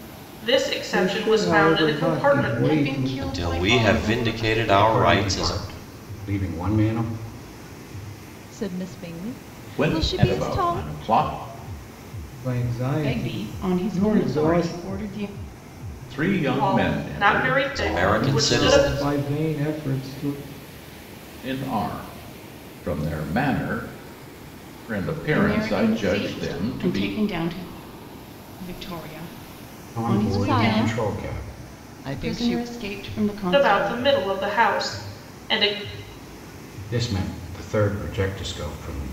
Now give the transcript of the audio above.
This exception was found in a compartment. Till we have vindicated our rights as a... Leaving one man on? Said Miss Bingley. Will she be as tall? 9 o'clock. By anxiety. Begbie, on his own authority, ordered you. 3 young men. Not very thick. American citizens. By vain efforts to... in arms. From their manner and appearance, I judged them to be... taken down to Victoria. On board the control cab. I think she escaped from the consulate. About the middle of the house, and a... Dismount the 3rd projectoscope from